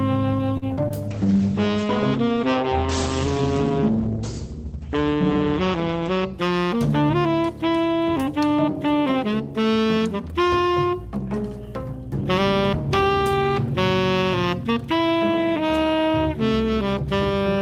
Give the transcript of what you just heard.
(no speech)